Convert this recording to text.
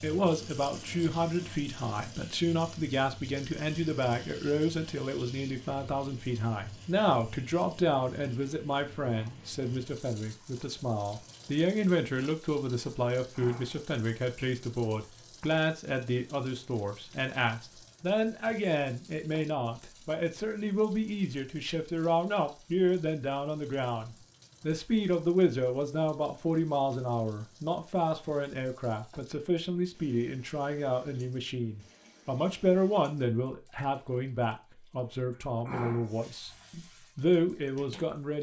It was about 200 feet high, but soon after the gas began to enter the bag, it rose until it was nearly 5,000 feet high. "Now to drop down and visit my friend," said Mr. Fenwick, with a smile. The young inventor looked over the supply of food Mr. Fenwick had placed aboard, glanced at the other stores, and asked, "Then again, it may not, but it certainly will be easier to shift around up here than down on the ground." The speed of the WHIZZER was now about 40 miles an hour, not fast for an aircraft, but sufficiently speedy in trying out a new machine. "A much better one than we'll have going back," observed Tom, in a low voice, though it was gotten ready